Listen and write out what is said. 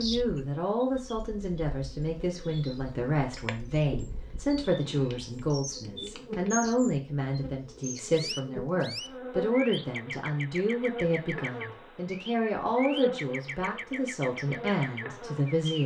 knew that all the Sultan's endeavors to make this window like the rest were in vain, sent for the jewelers and goldsmiths, and not only commanded them to desist from their work, but ordered them to undo what they had begun, and to carry all their jewels back to the Sultan and to the Vizier.